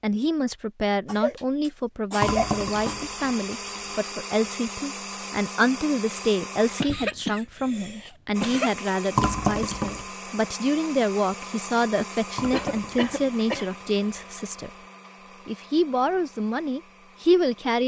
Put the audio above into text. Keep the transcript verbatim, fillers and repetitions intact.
and he must prepare not only for providing for a wife and family, but for Elsie too. And until this day Elsie had shrunk from him, and he had rather despised her. But during their walk he saw the affectionate and sincere nature of Jane's sister. "If he borrows the money, he will carry